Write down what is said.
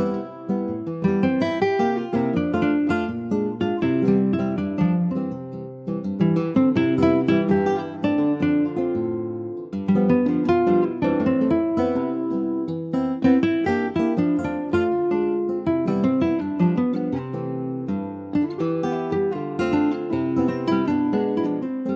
(no speech)